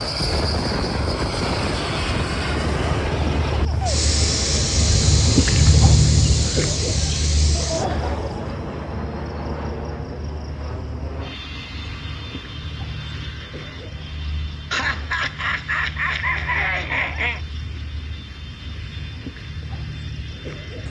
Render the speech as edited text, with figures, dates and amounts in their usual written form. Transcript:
(no speech)